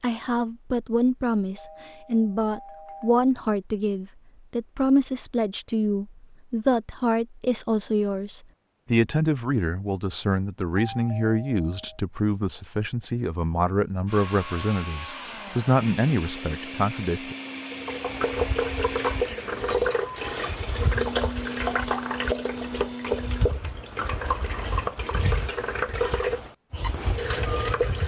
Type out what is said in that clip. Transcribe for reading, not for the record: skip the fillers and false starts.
I have but one promise, and but one heart to give. That promise is pledged to you. That heart is also yours. The attentive reader will discern that the reasoning here used to prove the sufficiency of a moderate number of representatives does not in any respect contradict